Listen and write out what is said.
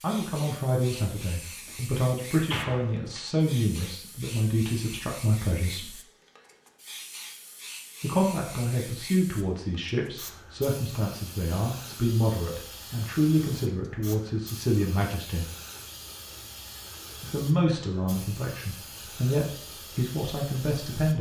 I will come on Friday or Saturday, but our British colony are so numerous that my duties obstruct my pleasures. The conduct I have pursued towards these ships, circumstances they are, has been moderate and truly considerate towards His Sicilian Majesty. It's a most alarming complexion, and yet is what I can best depend on.